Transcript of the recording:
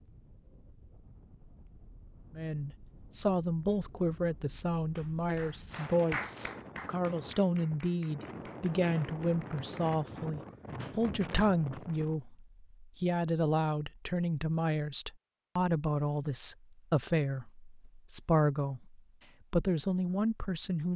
Men saw them both quiver at the sound of Myers' voice. Colonel Stone, indeed, began to whimper softly. "Hold your tongue, you," he added aloud, turning to Myers. "What about all this affair, Spargo? But there's only one person who